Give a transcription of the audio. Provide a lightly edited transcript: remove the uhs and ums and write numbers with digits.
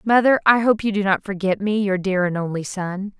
Mother, I hope you do not forget me, your dear and only son.